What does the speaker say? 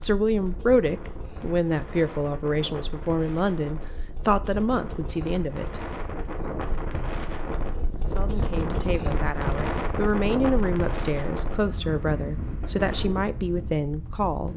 Sir William Brodrick, when that fearful operation was performed in London, thought that a month would see the end of it. Seldom came to table at that hour, but remained in a room upstairs, close to her brother, so that she might be within call